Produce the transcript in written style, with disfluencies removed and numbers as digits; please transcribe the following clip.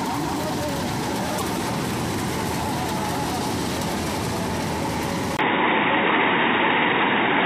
(no speech)